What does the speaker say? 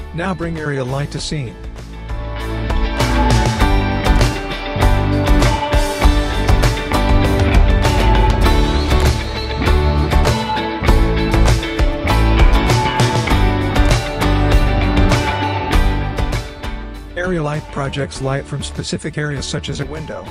Now bring area light to scene. Area light projects light from specific areas such as a window,